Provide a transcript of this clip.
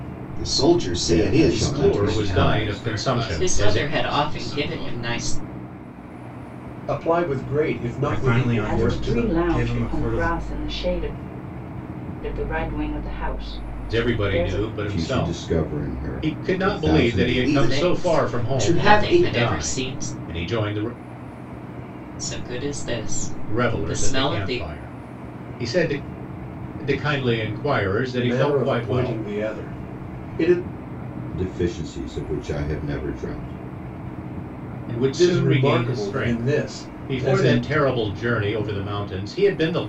The soldiers say it is. Kluwer was dying of consumption. His mother had often given him nice... Apply with great, if not with finally on board. We lounged upon the grass in the shade of the right wing of the house. Everybody knew but himself. He could not believe that he had come so far from home. To have that ever seems. And he joined the so good as this. Revelers at the campfire. He said to kindly inquirers that he felt quite well. The other. Deficiencies of which I have never dreamt. And would soon regain his strength. Before that terrible journey over the mountains, he had been the